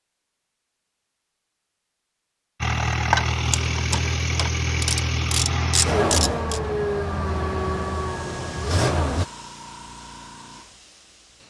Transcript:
(no speech)